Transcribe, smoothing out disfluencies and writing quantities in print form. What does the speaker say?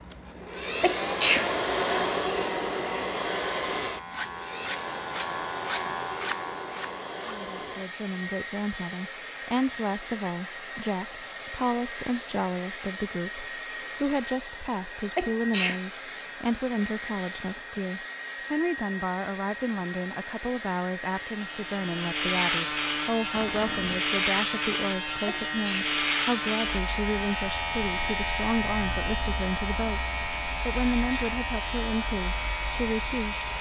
German great-grandmother, and last of all, Jack, tallest and jolliest of the group, who had just passed his preliminaries and would enter college next year. Henry Dunbar arrived in London a couple of hours after Mr. Vernon left the Abbey. Oh, how welcome was the dash of the oars close at hand! How gladly she relinquished Kitty to the strong arms that lifted her into the boat. But when the men would have helped her in too, she refused,